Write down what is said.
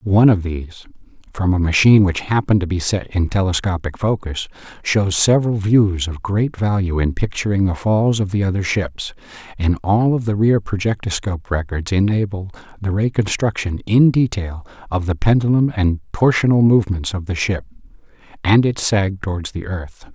One of these, from a machine which happened to be set in telescopic focus, shows several views of great value in picturing the falls of the other ships, and all of the rear projectoscope records enable the reconstruction in detail of the pendulum and torsional movements of the ship and its sag towards the Earth.